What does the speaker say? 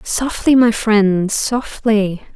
Softly, my friends, softly.